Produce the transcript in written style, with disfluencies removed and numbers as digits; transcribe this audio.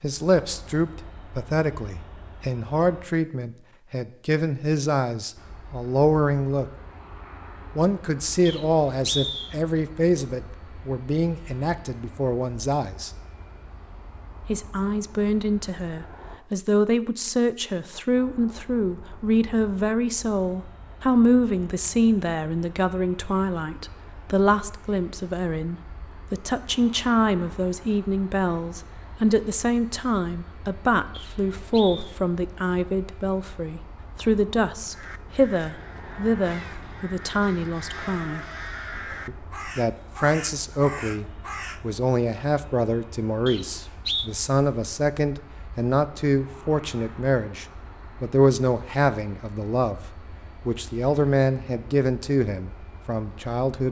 His lips drooped pathetically, and hard treatment had given his eyes a lowering look. One could see it all as if every phase of it were being enacted before one's eyes. His eyes burned into her, as though they would search her through and through, read her very soul. How moving the scene there in the gathering twilight, the last glimpse of Erin, the touching chime of those evening bells, and at the same time a bat flew forth from the ivied belfry, through the dusk, hither, thither, with a tiny lost cry. That Francis Oakley was only a half-brother to Maurice, the son of a second and not too fortunate marriage, but there was no halving of the love which the elder man had given to him from childhood